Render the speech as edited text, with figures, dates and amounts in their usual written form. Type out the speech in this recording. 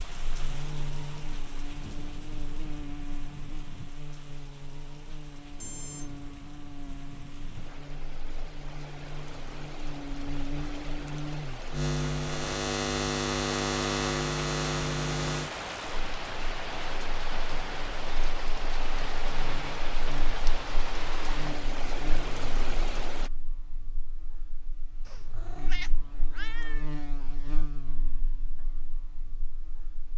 (no speech)